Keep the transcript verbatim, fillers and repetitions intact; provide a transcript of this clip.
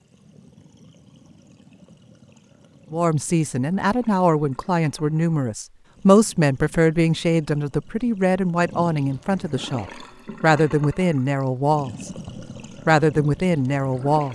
Warm season and at an hour when clients were numerous. Most men preferred being shaved under the pretty red and white awning in front of the shop, rather than within narrow walls. Rather than within narrow walls.